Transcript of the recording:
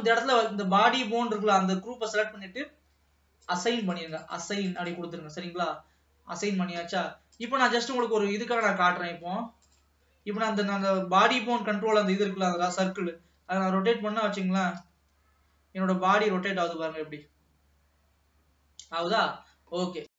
இந்த இடத்துல இந்த பாடி போன் இருக்குல்ல அந்த குரூப்பை செலக்ட் பண்ணிட்டு அசைன் பண்ணிருங்க. அசைன் அப்படி கொடுத்துருங்க. சரிங்களா? அசைன் பண்ணியாச்சா? இப்போ நான் ஜஸ்ட் உங்களுக்கு ஒரு இதுக்காக நான் காட்டுறேன். இப்போ நான் அந்த பாடி போன் கண்ட்ரோல் அந்த இது இருக்குல்ல அதெல்லாம் சர்க்கிள் அதை நான் ரொட்டேட் பண்ணா வச்சுங்களேன், என்னோட பாடி ரொட்டேட் ஆகுது பாருங்க எப்படி ஆகுதா? ஓகே.